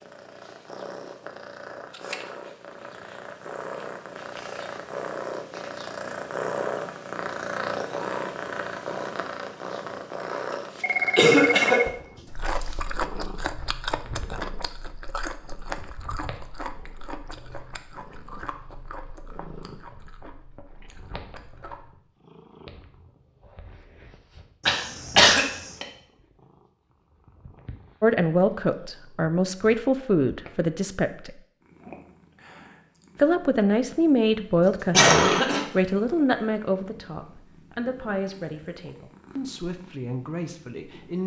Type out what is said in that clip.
And well cooked are most grateful food for the dyspeptic. Fill up with a nicely made boiled custard, grate a little nutmeg over the top, and the pie is ready for table. Swiftly and gracefully.